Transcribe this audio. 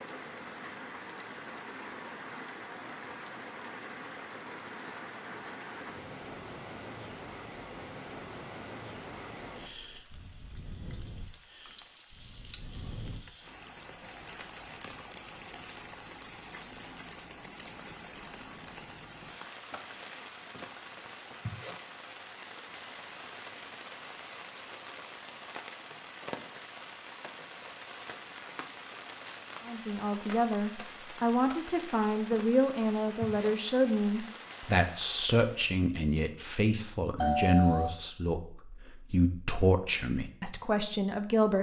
Altogether, I wanted to find the real Anna the letters showed me. That searching and yet faithful and generous look. You torture me. Last question of Gilbert.